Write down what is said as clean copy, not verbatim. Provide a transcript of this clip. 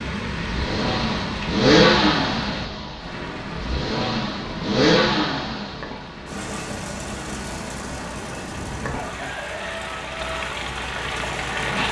(no speech)